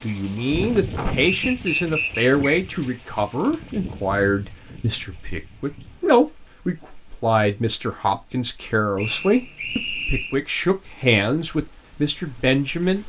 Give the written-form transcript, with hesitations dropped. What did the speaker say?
Do you mean that the patient is in a fair way to recover? Inquired Mr. Pickwick. No, replied Mr. Hopkins carelessly. Pickwick shook hands with Mr. Benjamin